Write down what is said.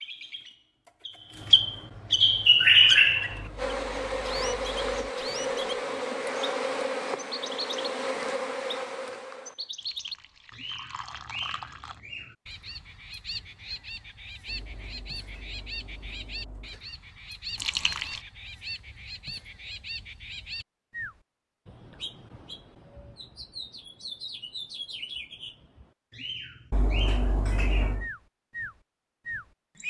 (no speech)